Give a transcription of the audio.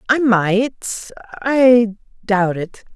I might. I doubt it.